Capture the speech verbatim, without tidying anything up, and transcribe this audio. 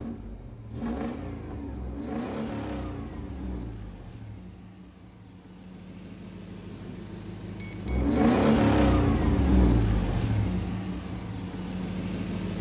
(no speech)